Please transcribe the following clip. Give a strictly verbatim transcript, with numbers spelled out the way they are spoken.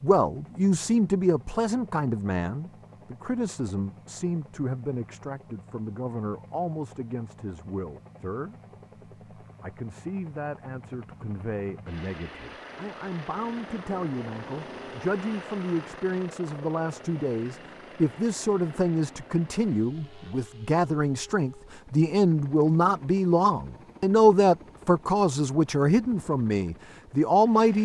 Well, you seem to be a pleasant kind of man. The criticism seemed to have been extracted from the governor almost against his will. Sir, I conceive that answer to convey a negative. I, I'm bound to tell you, Uncle, judging from the experiences of the last two days, if this sort of thing is to continue with gathering strength, the end will not be long. I know that for causes which are hidden from me, the Almighty